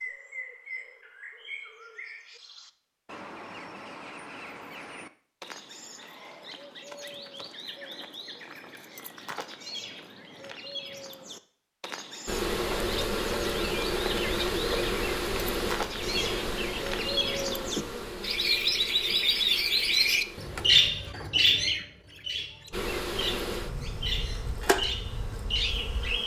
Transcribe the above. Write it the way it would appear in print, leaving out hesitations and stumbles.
(no speech)